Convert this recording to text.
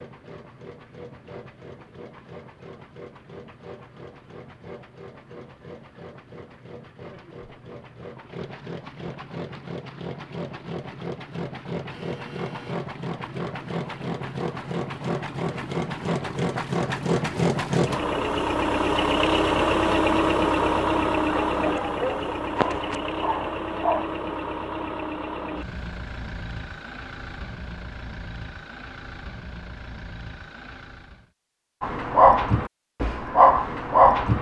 (no speech)